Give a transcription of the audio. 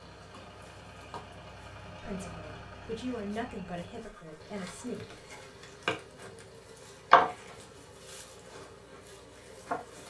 Principal, but you are nothing but a hypocrite and a sneak.